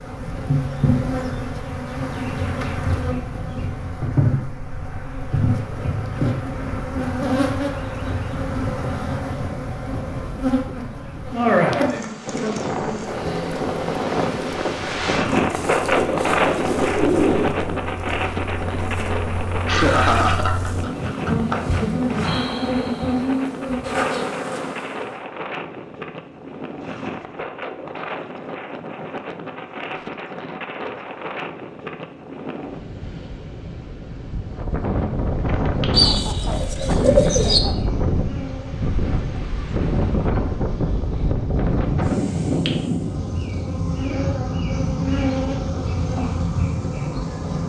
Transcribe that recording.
(no speech)